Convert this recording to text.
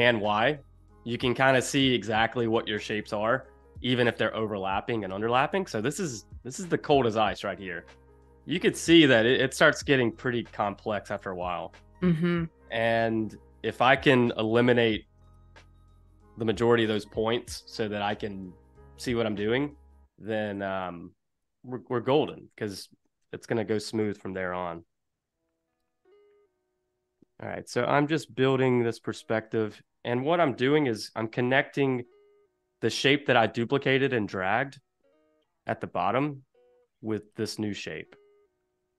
and Y, you can kind of see exactly what your shapes are, even if they're overlapping and underlapping. So this is the cold as ice right here. You could see that it starts getting pretty complex after a while. Mm-hmm. And if I can eliminate the majority of those points so that I can see what I'm doing, then we're golden, because it's going to go smooth from there on. All right, so I'm just building this perspective, and what I'm doing is I'm connecting the shape that I duplicated and dragged at the bottom with this new shape.